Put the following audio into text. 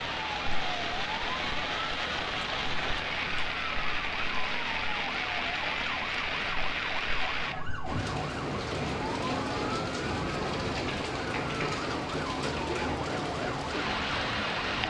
(no speech)